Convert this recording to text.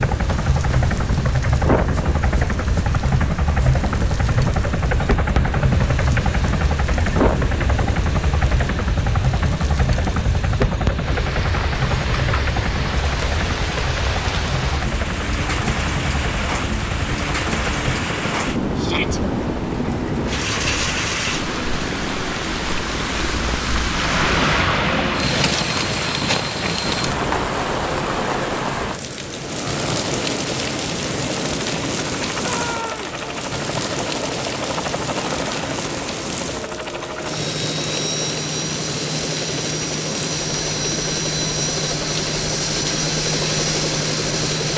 (no speech)